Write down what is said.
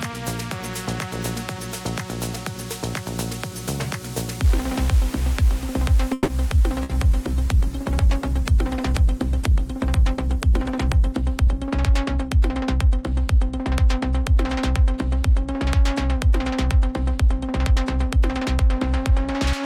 (no speech)